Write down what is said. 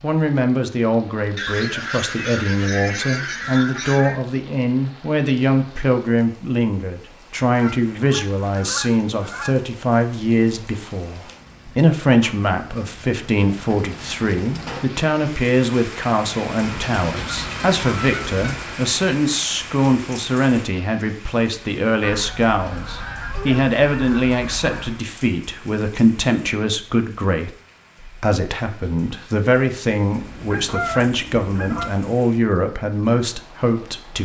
One remembers the old grey bridge across the eddying water and the door of the inn where the young pilgrim lingered, trying to visualize scenes of 35 years before. In a French map of 1543, the town appears with castle and towers. As for Victor, a certain scornful serenity had replaced the earlier scowls. He had evidently accepted defeat with a contemptuous good grace. As it happened, the very thing which the French government and all Europe had most hoped to